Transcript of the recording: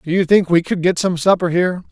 You think we could get some supper here?